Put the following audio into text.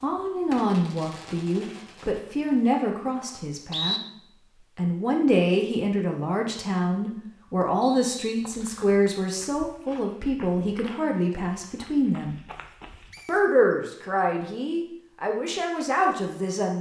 On and on walked the youth, but fear never crossed his path. And one day he entered a large town where all the streets and squares were so full of people he could hardly pass between them. "Murders!" cried he. "I wish I was out of this